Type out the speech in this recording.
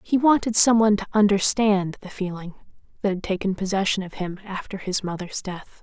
He wanted someone to understand the feeling that had taken possession of him after his mother's death.